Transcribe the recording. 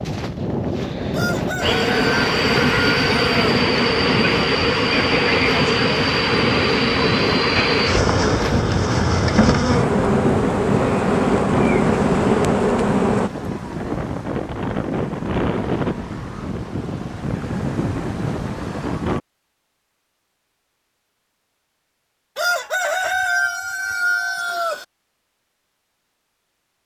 (no speech)